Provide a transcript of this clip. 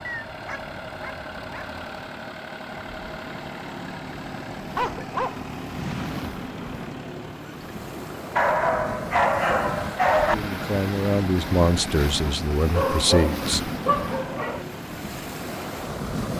Climb around these monsters as the weather proceeds.